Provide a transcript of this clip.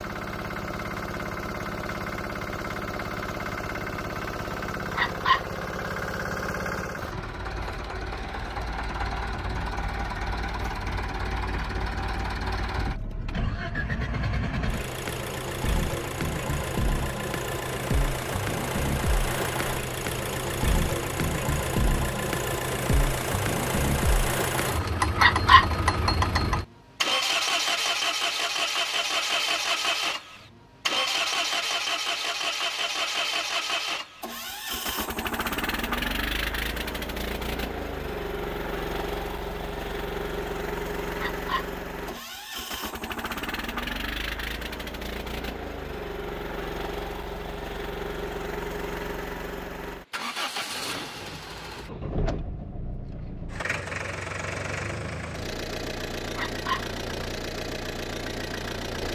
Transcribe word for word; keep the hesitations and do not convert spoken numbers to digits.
(no speech)